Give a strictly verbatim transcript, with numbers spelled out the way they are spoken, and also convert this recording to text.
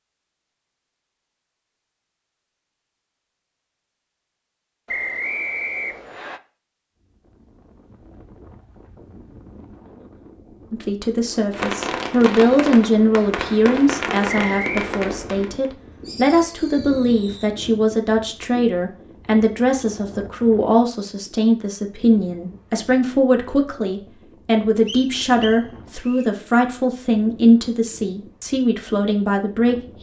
To the surface, her build and general appearance, as I have before stated, led us to the belief that she was a Dutch trader, and the dresses of the crew also sustained this opinion. I sprang forward quickly, and with a deep shudder threw the frightful thing into the sea. Seaweed floating by the brig